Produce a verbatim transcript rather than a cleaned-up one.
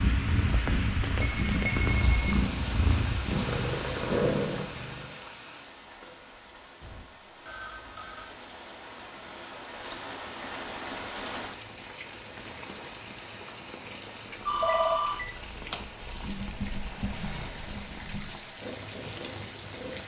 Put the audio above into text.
(no speech)